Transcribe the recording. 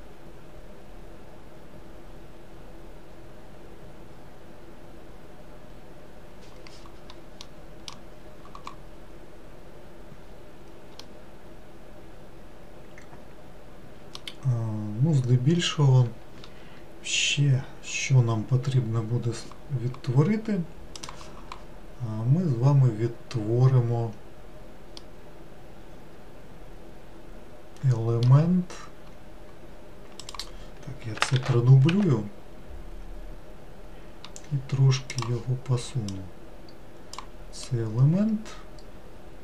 Ну, здебільшого ще, що нам потрібно буде відтворити, ми з вами відтворимо елемент. Так, я це продублюю і трошки його посуну. Це елемент